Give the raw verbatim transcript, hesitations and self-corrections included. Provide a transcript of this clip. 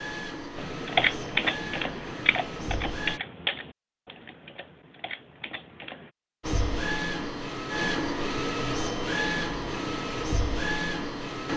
(no speech)